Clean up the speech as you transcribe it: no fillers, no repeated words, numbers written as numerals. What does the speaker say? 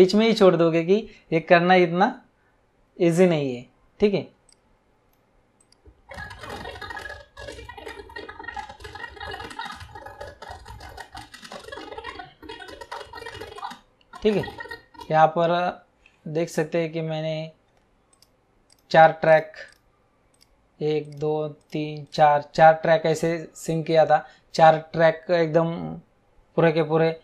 बीच में ही छोड़ दोगे कि ये करना इतना इजी नहीं है, ठीक है। ठीक है, यहाँ पर देख सकते हैं कि मैंने 4 ट्रैक 1 2 3 4 ट्रैक ऐसे सिंक किया था। 4 ट्रैक एकदम पूरे के पूरे